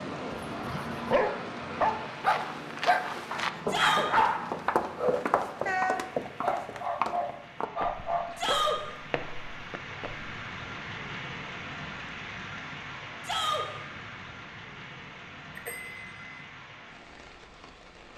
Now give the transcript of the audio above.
(no speech)